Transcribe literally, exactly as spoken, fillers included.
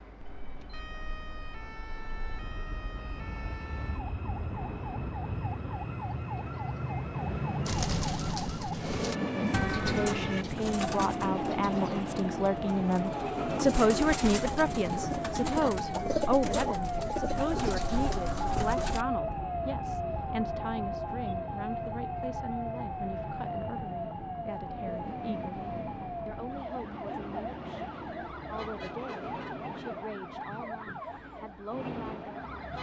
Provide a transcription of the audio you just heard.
Situation of pain brought out the animal instincts lurking in them. Suppose you were to meet with ruffians. Suppose, oh heavens, suppose you were to meet with Black Donald. Yes, and tying a string round the right place on your leg when you've cut an artery, added Harry, eagerly. Their only hope was a native ship. All over day, which had raged all night, had blown around their heart.